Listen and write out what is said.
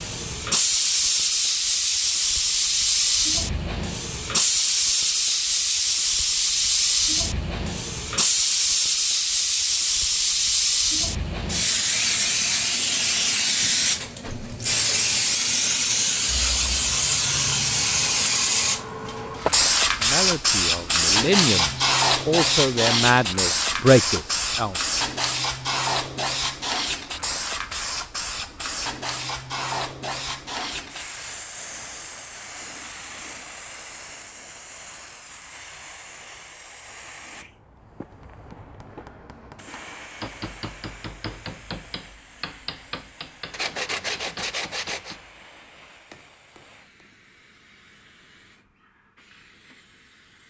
Melody of millenniums, also their madness breaketh out.